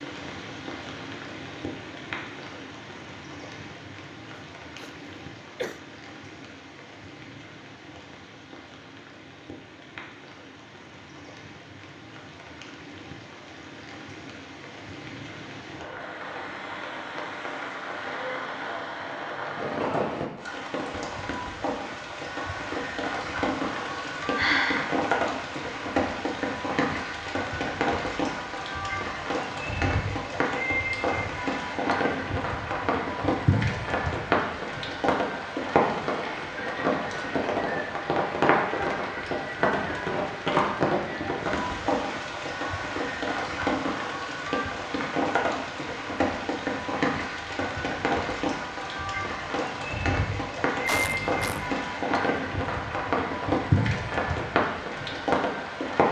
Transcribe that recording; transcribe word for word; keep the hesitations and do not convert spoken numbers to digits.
(no speech)